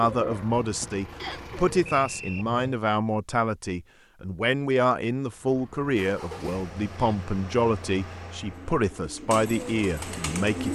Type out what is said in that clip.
Mother of modesty, putteth us in mind of our mortality, and when we are in the full career of worldly pomp and jollity, she putteth us by the ear, and maketh